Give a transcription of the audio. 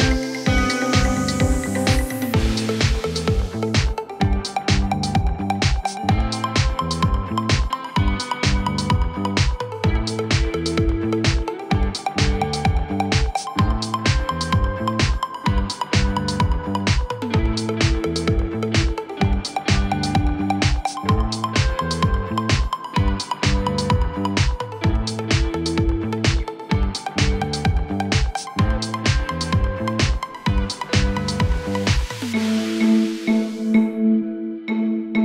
(no speech)